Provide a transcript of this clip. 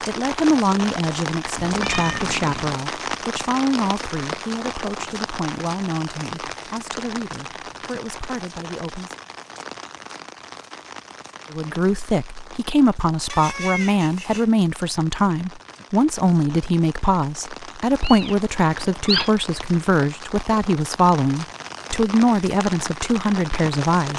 It led him along the edge of an extended tract of chaparral, which, following all three, he had approached to the point well known to him, as to the reader, for it was parted by the open sea. The wood grew thick. He came upon a spot where a man had remained for some time. Once only did he make pause, at a point where the tracks of 2 horses converged with that he was following. To ignore the evidence of 200 pairs of eyes,